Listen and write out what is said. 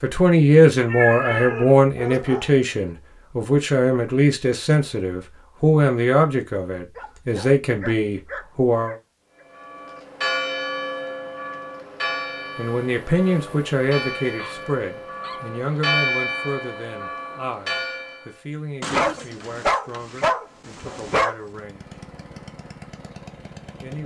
For 20 years and more I have borne an imputation, of which I am at least as sensitive, who am the object of it, as they can be, who are. And when the opinions which I advocated spread, and younger men went further than I, the feeling against me waxed stronger and took a wider range.